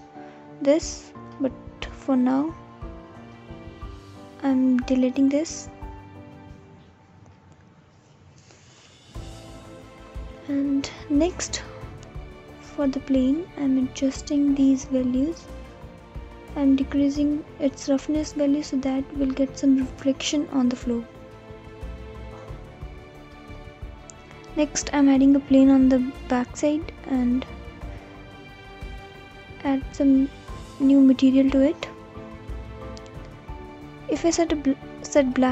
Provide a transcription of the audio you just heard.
this, but for now I'm deleting this. And next, for the plane, I'm adjusting these values. I'm decreasing its roughness value so that we'll get some reflection on the floor. Next, I'm adding a plane on the back side and add some new material to it. If I set black